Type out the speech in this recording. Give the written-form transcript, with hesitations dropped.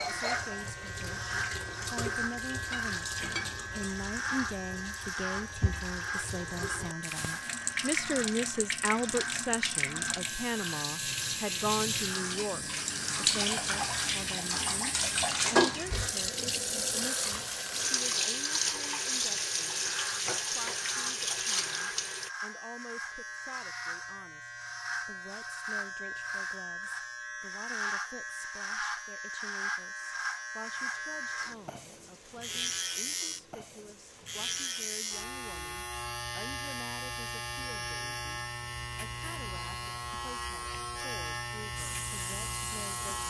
Southways people followed the Northern Covenant when night and day the gay tinkle of the sleigh bells sounded on it. Mr. and Mrs. Albert Sessions of Panama had gone to New York. The family called Edmonton, and the nurse her is Mrs. She was aimlessly industrious, foxy but kind, and almost quixotically honest. The wet snow drenched her gloves. The water underfoot splashed their itching ankles. While she trudged home, a pleasant, inconspicuous, fluffy-haired young woman, undramatic as a field daisy, a cataract of protest poured through her. The wet snow baked